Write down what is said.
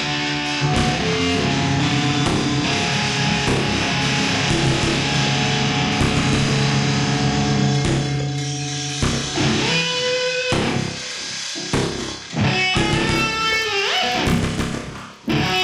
(no speech)